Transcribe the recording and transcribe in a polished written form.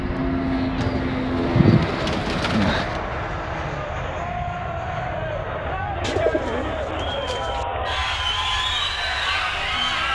(no speech)